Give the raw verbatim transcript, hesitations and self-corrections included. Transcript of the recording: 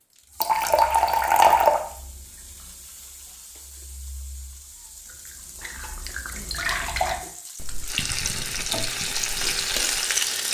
(no speech)